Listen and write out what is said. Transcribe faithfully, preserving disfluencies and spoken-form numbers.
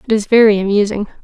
It is very amusing.